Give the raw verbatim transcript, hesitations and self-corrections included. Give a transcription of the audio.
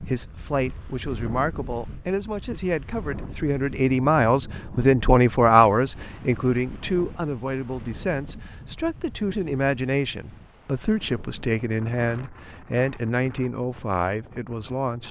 his flight, which was remarkable, inasmuch as he had covered three hundred eighty miles within twenty-four hours, including two unavoidable descents, struck the Teuton imagination. A third ship was taken in hand, and in nineteen oh five it was launched